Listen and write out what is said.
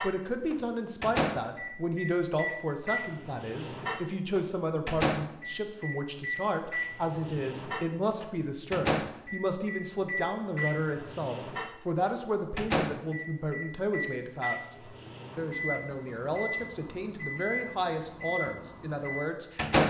But it could be done in spite of that, when he dozed off for a second, that is. If you chose some other part of the ship from which to start, as it is, it must be the stern. You must even slip down the rudder itself, for that is where the painter that holds the boat in tow is made fast. Those who have no near relatives attain to the very highest honors, in other words,